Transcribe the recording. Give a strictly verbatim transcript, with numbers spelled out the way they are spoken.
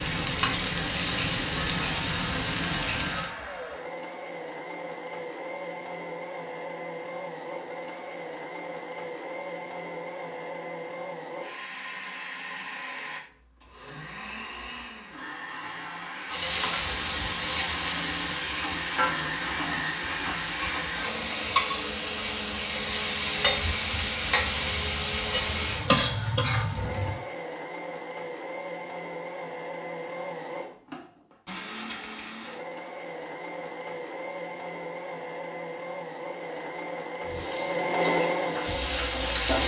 (no speech)